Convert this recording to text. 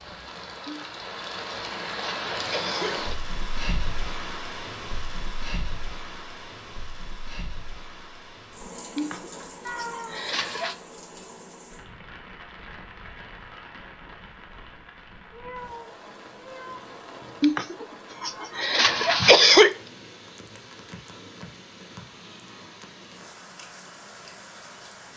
(no speech)